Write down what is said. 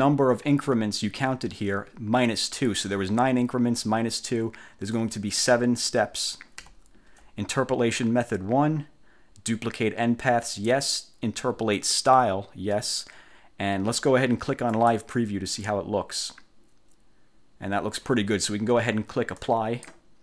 number of increments you counted here, -2. So there was 9 increments, -2. There's going to be 7 steps. Interpolation method 1, duplicate end paths, yes. Interpolate style, yes. And let's go ahead and click on live preview to see how it looks. And that looks pretty good. So we can go ahead and click apply.